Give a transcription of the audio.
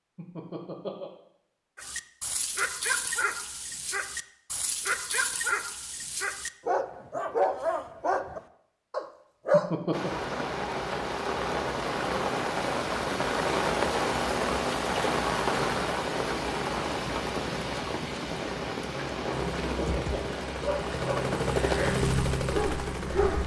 (no speech)